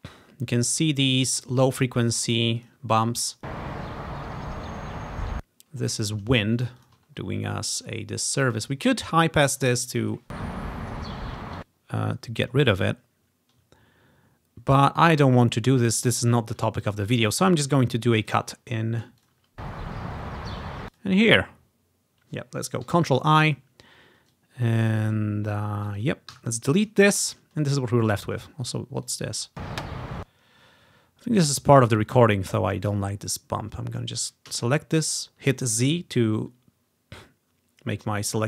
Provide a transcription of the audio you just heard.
You can see these low frequency bumps. This is wind doing us a disservice. We could high pass this to get rid of it, but I don't want to do this. This is not the topic of the video, so I'm just going to do a cut in here. Yep, let's go Control I, and yep, let's delete this, and this is what we're left with. Also, what's this? I think this is part of the recording, though I don't like this bump. I'm gonna just select this, hit Z to make my selection